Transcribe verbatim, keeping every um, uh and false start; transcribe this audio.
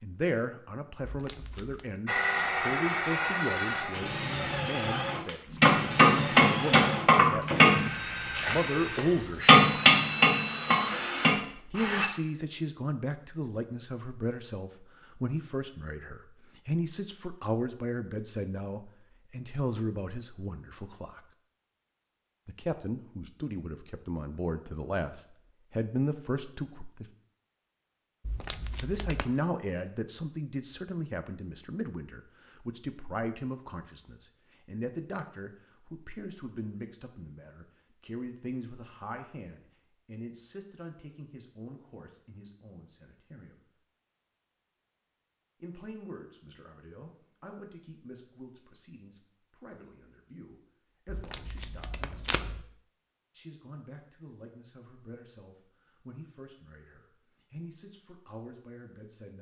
And there, on a platform at the further end, holding forth the waters, was a man that speaks, a woman, that Mother Oldershaw. He only sees that she has gone back to the likeness of her better self when he first married her, and he sits for hours by her bedside now, and tells her about his wonderful clock. The captain, whose duty would have kept him on board to the last, had been the first to quit the To this I can now add that something did certainly happen to Mister Midwinter, which deprived him of consciousness, and that the doctor, who appears to have been mixed up in the matter, carried things with a high hand, and insisted on taking his own course in his own sanitarium. In plain words, Mister Armadale, I want to keep Miss Gwilt's proceedings privately under view, as long as she stops at this place. She has gone back to the likeness of her better self when he first married her, and he sits for hours by her bedside now.